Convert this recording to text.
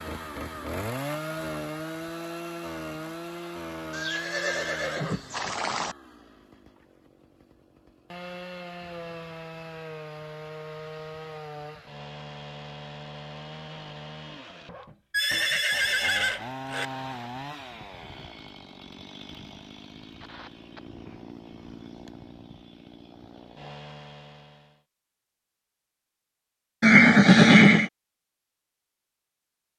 (no speech)